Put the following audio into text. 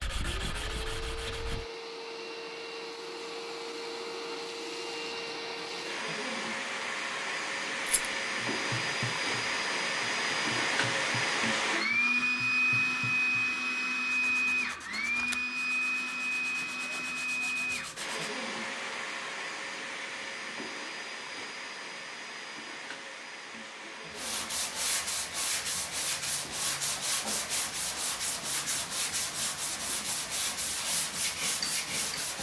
(no speech)